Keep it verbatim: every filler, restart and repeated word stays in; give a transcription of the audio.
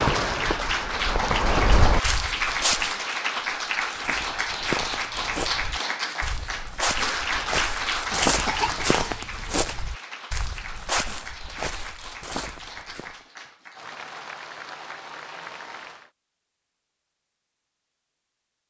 (no speech)